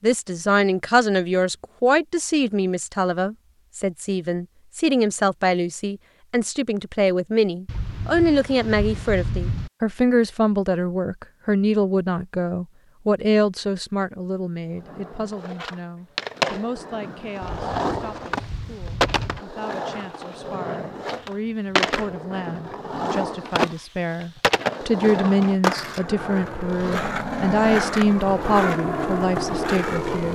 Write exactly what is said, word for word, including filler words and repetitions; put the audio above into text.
"This designing cousin of yours quite deceived me, Miss Tulliver," said Stephen, seating himself by Lucy and stooping to play with Minnie, only looking at Maggie furtively. Her fingers fumbled at her work. Her needle would not go. What ailed so smart a little maid, it puzzled him to know. The most like chaos, stopless, cool, without a chance or spark, or even a report of land, to justify despair. To your dominions, a different Peru, and I esteemed all poverty for life's estate with you.